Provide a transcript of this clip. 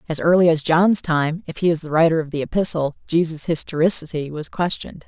As early as John's time, if he is the writer of the epistle, Jesus' historicity was questioned.